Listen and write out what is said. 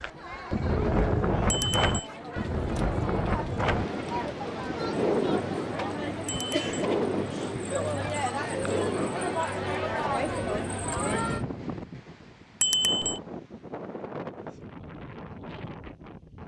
(no speech)